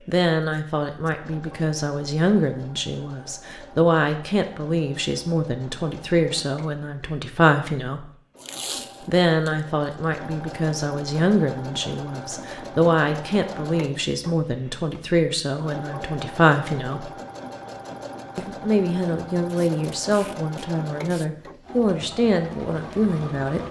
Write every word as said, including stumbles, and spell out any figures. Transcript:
Then I thought it might be because I was younger than she was, though I can't believe she's more than twenty-three or so, and I'm twenty-five, you know. Then I thought it might be because I was younger than she was, though I can't believe she's more than twenty-three or so, and I'm twenty-five, you know. Maybe had a young lady yourself one time or another. You'll understand what I'm feeling about it.